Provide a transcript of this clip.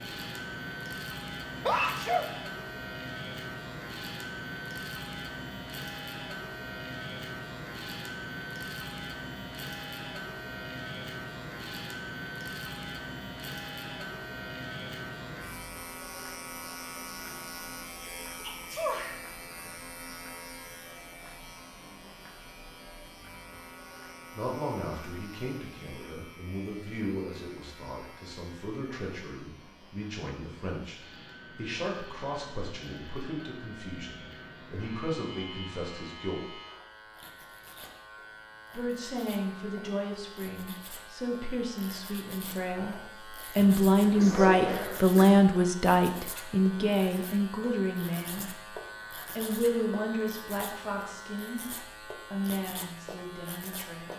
Not long after he came to Canada, and with a view, as it was thought, to some further treachery, rejoined the French. A sharp cross-questioning put him to confusion, and he presently confessed his guilt. Birds sang for the joy of spring, so piercing, sweet, and frail, and blinding bright the land was dight in gay and glittering mail, and with a wondrous black fox skin, a man slid down the trail.